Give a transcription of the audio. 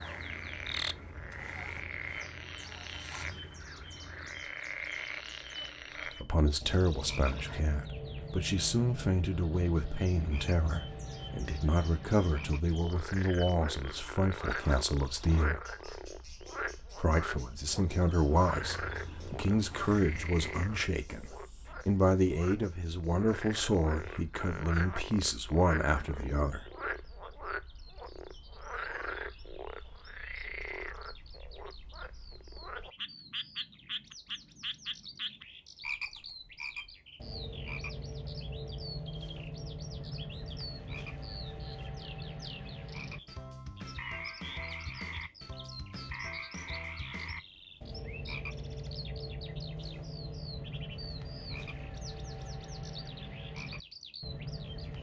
upon his terrible Spanish cat, but she soon fainted away with pain and terror, and did not recover till they were within the walls of his frightful castle of steel. Frightful as this encounter was, the King's courage was unshaken, and by the aid of his wonderful sword he cut them in pieces one after the other.